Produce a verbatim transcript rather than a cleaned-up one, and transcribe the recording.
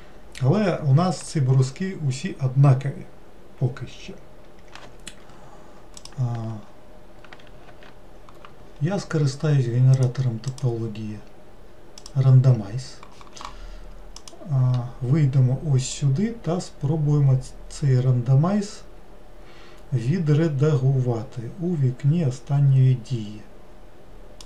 Але у нас ці бруски усі однакові поки що. А, я скористаюсь генератором топології Randomize. А, вийдемо ось сюди та спробуємо цей Randomize відредагувати у вікні останньої дії.